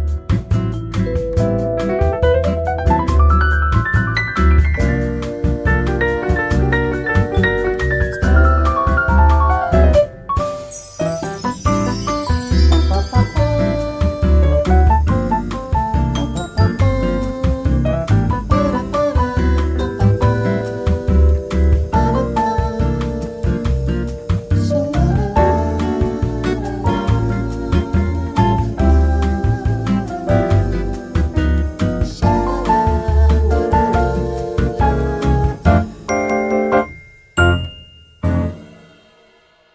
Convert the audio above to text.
(no speech)